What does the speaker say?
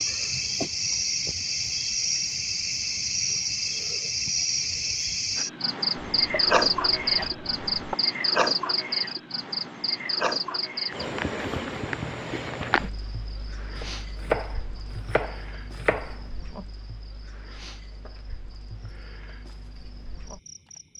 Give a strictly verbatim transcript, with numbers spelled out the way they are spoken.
(no speech)